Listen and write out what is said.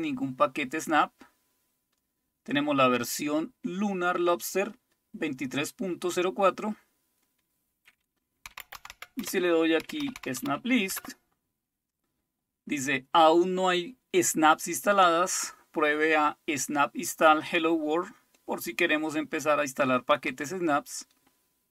ningún paquete Snap. Tenemos la versión Lunar Lobster 23.04. Y si le doy aquí Snap List, dice aún no hay snaps instaladas. Pruebe a Snap Install Hello World por si queremos empezar a instalar paquetes snaps.